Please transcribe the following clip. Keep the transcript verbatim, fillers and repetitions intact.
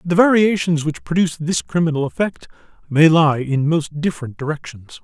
The variations which produce this criminal effect may lie in most different directions.